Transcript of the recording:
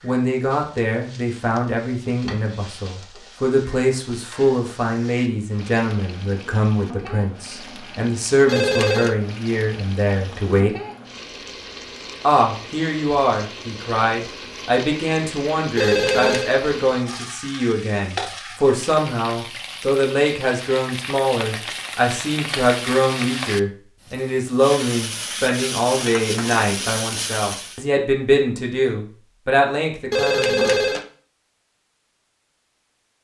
When they got there, they found everything in a bustle, for the place was full of fine ladies and gentlemen who had come with the prince, and the servants were hurrying here and there to wait. "Ah, here you are," he cried. "I began to wonder if I was ever going to see you again, for somehow, though the lake has grown smaller, I seem to have grown weaker, and it is lonely spending all day and night by oneself, as he had been bidden to do. But at length the clever